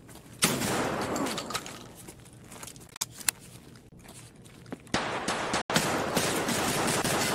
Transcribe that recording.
(no speech)